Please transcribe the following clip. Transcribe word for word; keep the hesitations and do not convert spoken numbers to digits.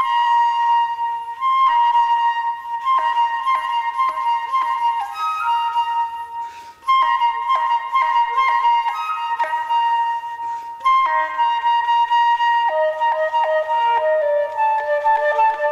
(no speech)